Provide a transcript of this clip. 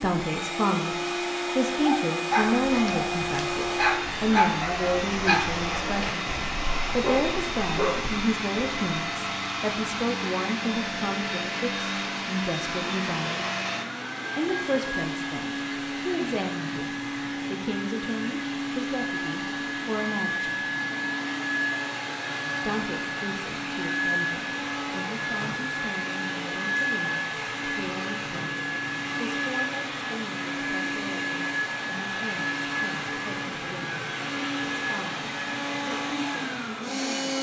Dante's followed. His features were no longer contracted, and now wore their usual expression. But there was that in his whole appearance that bespoke one who had come with fixed and desperate resolve. In the first place, then, who examined you? The king's attorney, his deputy, or a magistrate? Dantès hastened to inform him, when he found him standing in the middle of the room, pale with grief, his forehead stained with perspiration, and his hands clenched tightly together. "Ah, but, Peter, how long